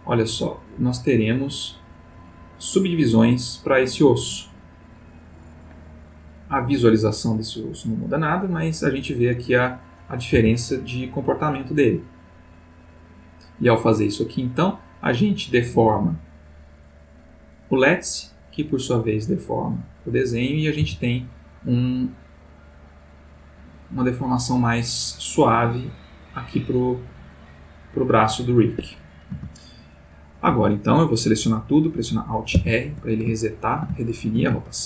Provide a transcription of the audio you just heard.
olha só, nós teremos subdivisões para esse osso. A visualização desse osso não muda nada, mas a gente vê aqui a diferença de comportamento dele. E ao fazer isso aqui, então, a gente deforma o létice, que por sua vez deforma o desenho, e a gente tem uma deformação mais suave aqui para o braço do Rick. Agora, então, eu vou selecionar tudo, pressionar Alt R para ele resetar, redefinir a rotação.